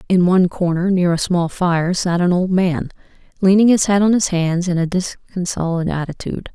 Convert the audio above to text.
In one corner, near a small fire, sat an old man, leaning his head on his hands in a disconsolate attitude.